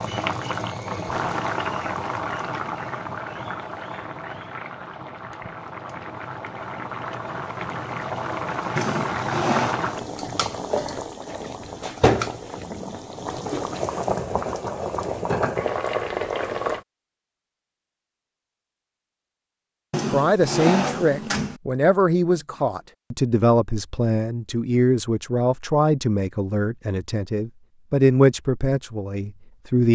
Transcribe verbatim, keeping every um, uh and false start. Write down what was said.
Try the same trick whenever he was caught. To develop his plan to ears which Ralph tried to make alert and attentive, but in which perpetually, through the